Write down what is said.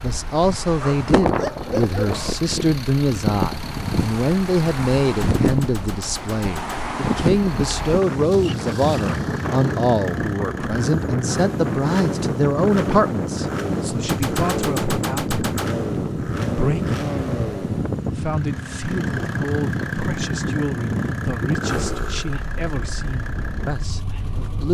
This also they did with her sister Dunyazad, and when they had made an end of the display, the king bestowed robes of honor on all who were present and sent the brides to their own apartments. So she bethought her of the apple, breaking it, found it filled with gold and precious jewelry, the richest she had ever seen. Yes.